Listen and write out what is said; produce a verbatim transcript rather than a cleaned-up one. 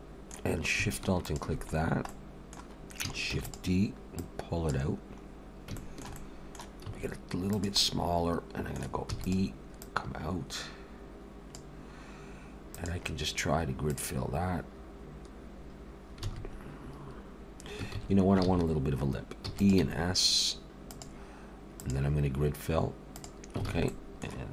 and Shift Alt and click that. Shift D and pull it out. Get it a little bit smaller, and I'm going to go E, come out, and I can just try to grid fill that. You know what? I want a little bit of a lip. E and S, and then I'm going to grid fill. Okay, and